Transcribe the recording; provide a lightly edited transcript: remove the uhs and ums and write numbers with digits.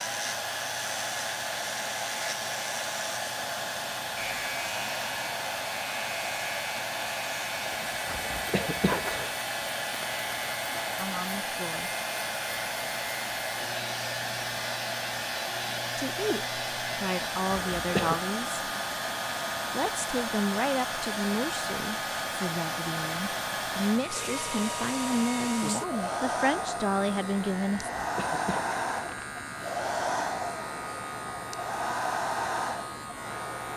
I'm on the floor. To eat, cried all the other dollies. Let's take them right up to the nursery, said Raggedy Ann. The mistress can find them there in the morning. The French dolly had been given